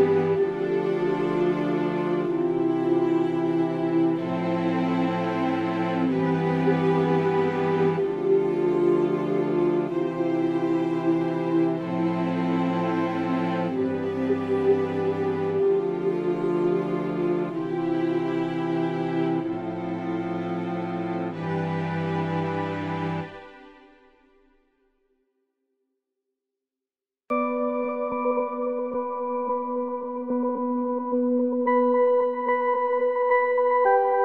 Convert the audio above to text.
(no speech)